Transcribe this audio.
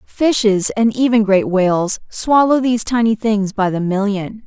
Fishes and even great whales swallow these tiny things by the million.